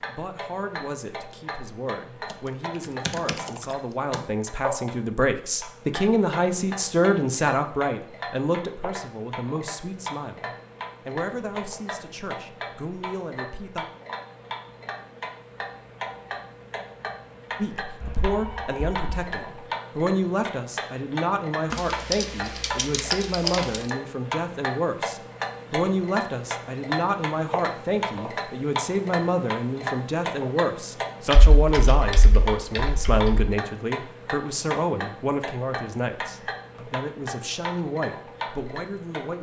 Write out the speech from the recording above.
But hard was it to keep his word, when he was in the forest and saw the wild things passing through the brakes. The king in the high seat stirred and sat upright, and looked at Perceval with a most sweet smile. "And wherever thou seest a church, go kneel and repeat the weak, the poor, and the unprotected. For when you left us, I did not in my heart thank you that you had saved my mother and me from death and worse. For when you left us, I did not in my heart thank you that you had saved my mother and me from death and worse." "Such a one as I," said the horseman, smiling good-naturedly, for it was Sir Owen, one of King Arthur's knights. Now it was of shining white, but whiter than the white